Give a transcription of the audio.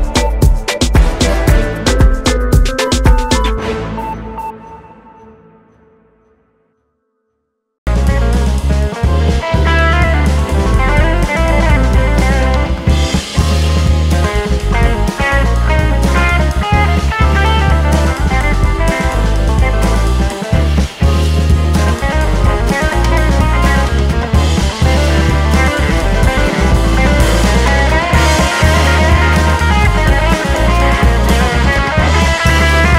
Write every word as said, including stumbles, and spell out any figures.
(no speech)